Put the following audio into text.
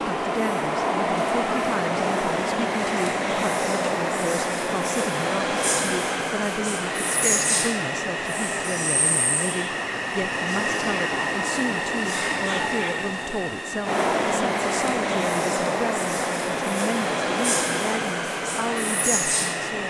Dr. Danvers had been 50 times on the phone speaking to confidential affairs while sitting here opposite to you, but I believe I could scarcely bring myself to hint to any other man living. Yet I must tell it, and soon too, or I fear it will have told itself. The sense of solitude is a revelry, a tremendous grief and agony, hourly death in the soul.